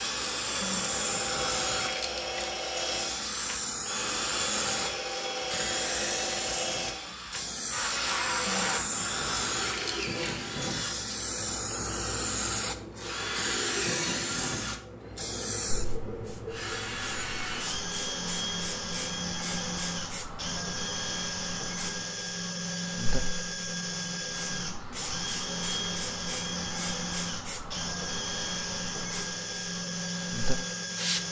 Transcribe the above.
Bentar. Bentar.